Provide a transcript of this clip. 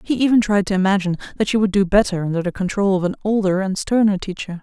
He even tried to imagine that she would do better under the control of an older and sterner teacher.